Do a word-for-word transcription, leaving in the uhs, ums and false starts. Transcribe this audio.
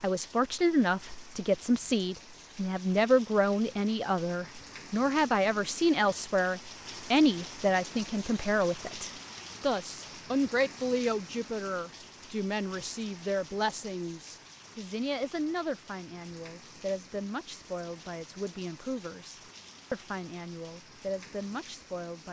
I was fortunate enough to get some seed, and have never grown any other, nor have I ever seen elsewhere any that I think can compare with it. Thus, ungratefully, O Jupiter, do men receive their blessings. Zinnia is another fine annual that has been much spoiled by its would-be improvers. Another fine annual that has been much spoiled by